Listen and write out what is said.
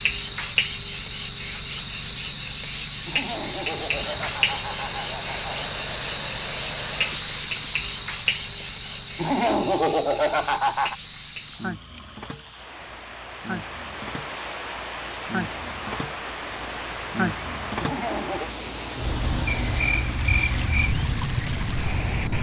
(no speech)